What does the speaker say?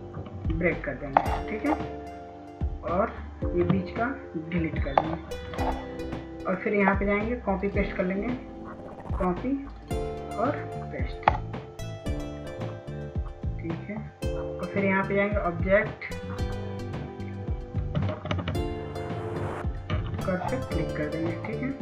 Break कर देंगे, ठीक है, और ये बीच का डिलीट कर देंगे और फिर यहाँ पे जाएंगे, कॉपी पेस्ट कर लेंगे, कॉपी और पेस्ट, ठीक है, और फिर यहाँ पे जाएंगे ऑब्जेक्ट, कर्सर क्लिक कर देंगे, ठीक है।